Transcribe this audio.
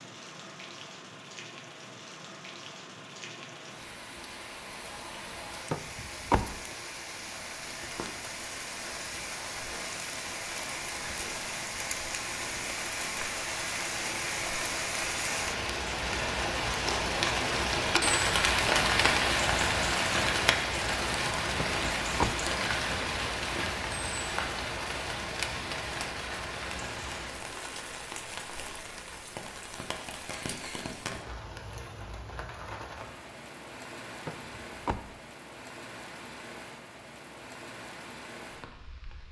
(no speech)